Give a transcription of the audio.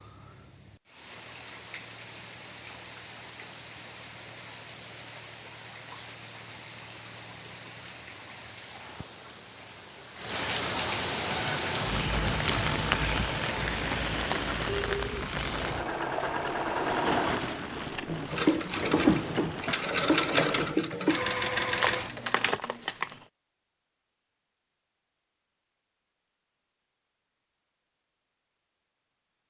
(no speech)